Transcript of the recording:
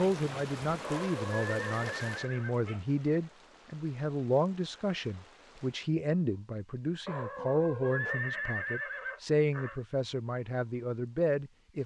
told him I did not believe in all that nonsense any more than he did, and we had a long discussion, which he ended by producing a coral horn from his pocket, saying the professor might have the other bed if